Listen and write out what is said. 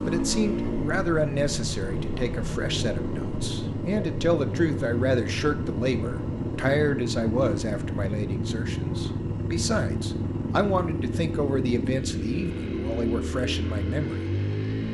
but it seemed rather unnecessary to take a fresh set of notes. And to tell the truth, I rather shirked the labor, tired as I was after my late exertions. Besides, I wanted to think over the events of the evening while they were fresh in my memory.